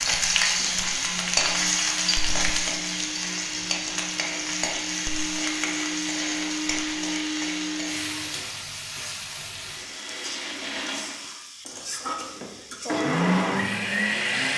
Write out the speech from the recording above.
(no speech)